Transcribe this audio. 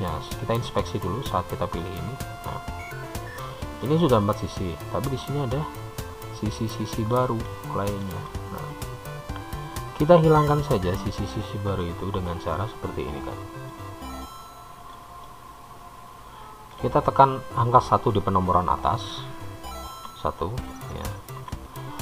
Ya, kita inspeksi dulu saat kita pilih ini. Nah, ini sudah 4 sisi, tapi di sini ada sisi-sisi baru lainnya. Nah, kita hilangkan saja sisi-sisi baru itu dengan cara seperti ini kan. Kita tekan angka 1 di penomoran atas, 1 ya.